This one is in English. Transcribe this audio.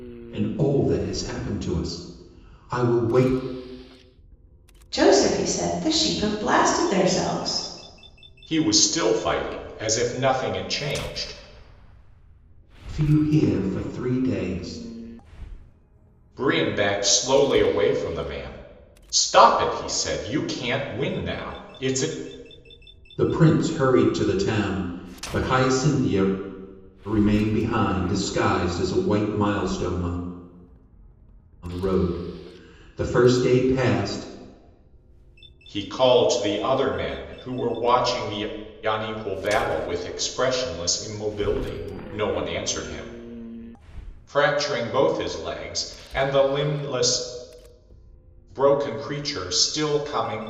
and all that has happened to us. I will wait. Joseph, he said, the sheep have blasted themselves. He was still fighting, as if nothing had changed. Few here for 3 days. Brian backed slowly away from the man. Stop it, he said. You can't win now. The prince hurried to the town, but Hyacinthia remained behind, disguised as a white milestone on the road. The first day passed. He called to the other men who were watching the unequal battle with expressionless immobility. No one answered him. Fracturing both his legs, and the limbless, broken creature still coming